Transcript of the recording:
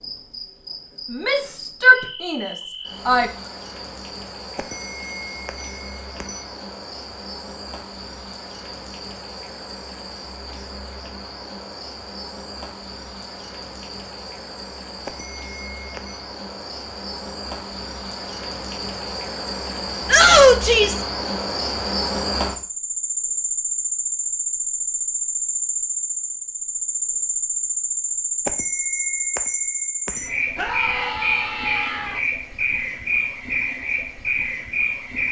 Mr. Penis, Oh, jeez!